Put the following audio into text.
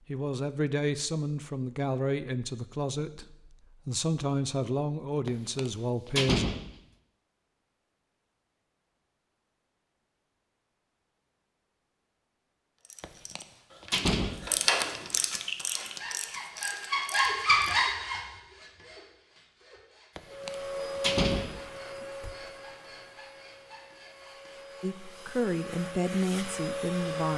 He was every day summoned from the gallery into the closet, and sometimes had long audiences while peers curried and fed Nancy in the barn.